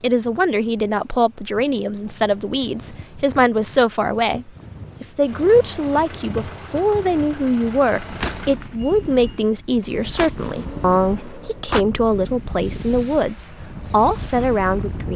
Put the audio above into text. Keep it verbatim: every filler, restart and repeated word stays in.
It is a wonder he did not pull up the geraniums instead of the weeds. His mind was so far away. If they grew to like you before they knew who you were, it would make things easier, certainly. He came to a little place in the woods, all set around with green